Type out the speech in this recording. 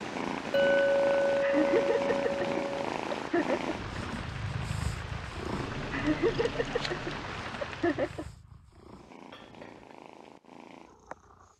(no speech)